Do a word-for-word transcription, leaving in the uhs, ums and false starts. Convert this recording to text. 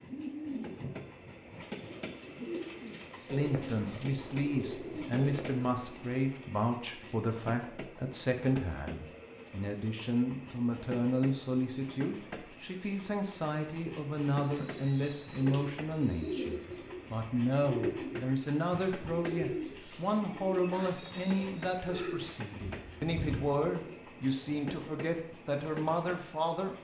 Linton, Miss Lees and Mister Musgrave vouch for the fact at second hand. In addition to maternal solicitude, she feels anxiety of another and less emotional nature. But no, there is another throw yet, one horrible as any that has preceded. And if it were, you seem to forget that her mother, father,